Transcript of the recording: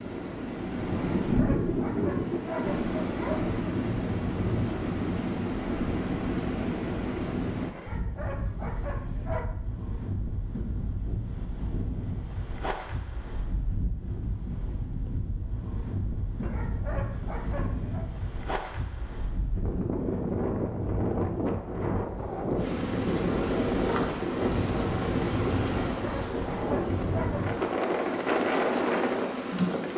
(no speech)